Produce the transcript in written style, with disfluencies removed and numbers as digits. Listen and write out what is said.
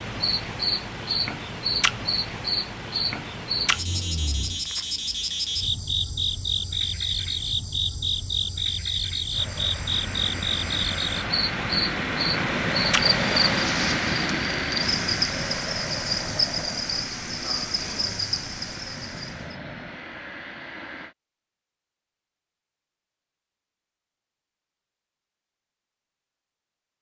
(no speech)